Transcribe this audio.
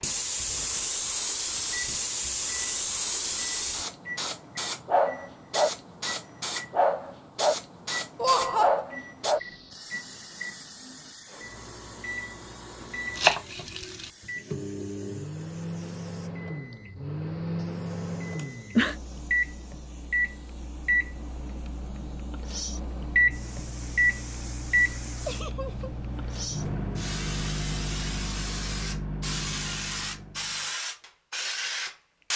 (no speech)